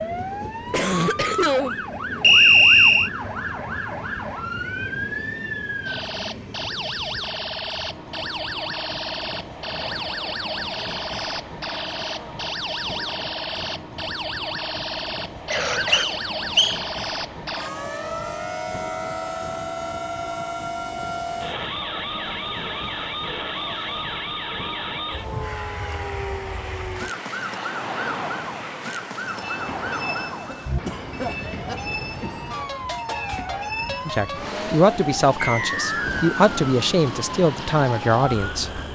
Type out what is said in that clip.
Jack, you ought to be self-conscious. You ought to be ashamed to steal the time of your audience.